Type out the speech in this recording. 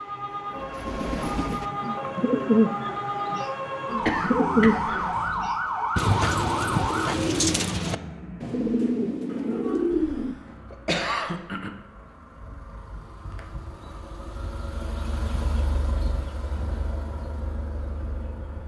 (no speech)